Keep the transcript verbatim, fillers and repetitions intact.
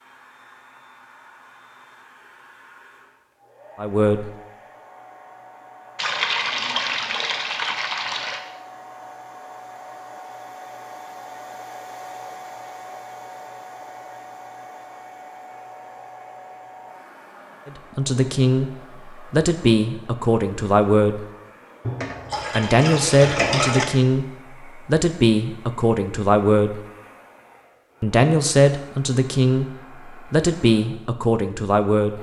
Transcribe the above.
I would. Unto the king, let it be according to thy word. And Daniel said unto the king, let it be according to thy word. And Daniel said unto the king, let it be according to thy word.